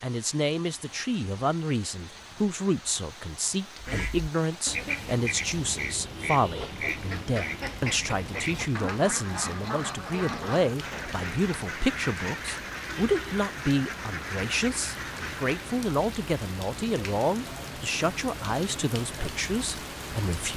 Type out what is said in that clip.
and its name is the tree of unreason, whose roots are conceit and ignorance, and its juices folly and death. Parents tried to teach you your lessons in the most agreeable way by beautiful picture books. Would it not be ungracious, ungrateful, and altogether naughty and wrong to shut your eyes to those pictures and refuse